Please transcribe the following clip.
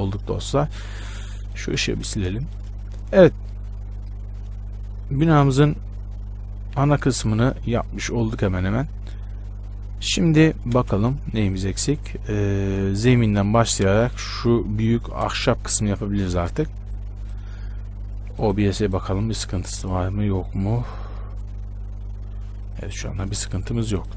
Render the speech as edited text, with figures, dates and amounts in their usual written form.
olduk dostlar. Şu ışığı bir silelim. Evet. Binamızın ana kısmını yapmış olduk hemen hemen. Şimdi bakalım neyimiz eksik. Zeminden başlayarak şu büyük ahşap kısmı yapabiliriz artık. OBS'e bakalım bir sıkıntısı var mı yok mu? Evet, şu anda bir sıkıntımız yok.